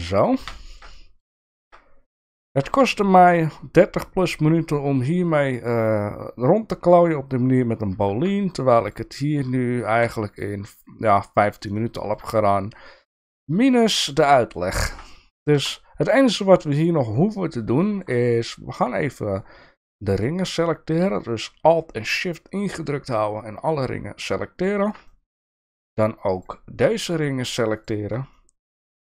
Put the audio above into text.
Zo. Het kostte mij 30 plus minuten om hiermee rond te klooien op de manier met een bowline. Terwijl ik het hier nu eigenlijk in 15 minuten al heb gedaan. Minus de uitleg. Dus het enige wat we hier nog hoeven te doen is, we gaan even de ringen selecteren. Dus Alt en Shift ingedrukt houden en alle ringen selecteren. Dan ook deze ringen selecteren.